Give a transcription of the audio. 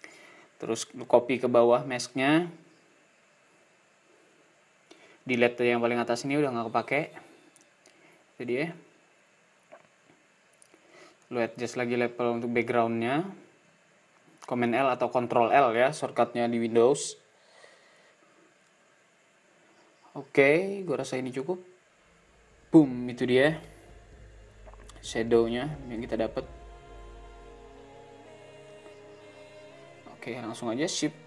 Terus copy ke bawah masknya. Delete yang paling atas ini udah nggak kepake. Itu dia. Lu adjust lagi level untuk backgroundnya. Command L atau Control L ya, shortcutnya di Windows. Oke, gue rasa ini cukup. Boom, itu dia shadownya yang kita dapat. Oke, langsung aja shift